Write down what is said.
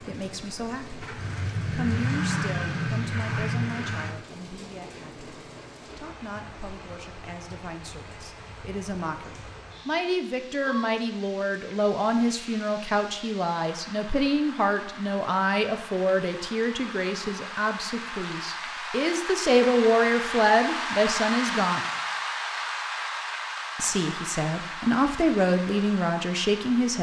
It makes me so happy. Come nearer still, come to my bosom, my child, and be yet happy. Talk not of public worship as divine service. It is a mockery. Mighty Victor, mighty Lord, lo on his funeral couch he lies. No pitying heart, no eye afford a tear to grace his obsequies. Is the sable warrior fled? Thy son is gone. See, he said, and off they rode, leaving Roger shaking his head.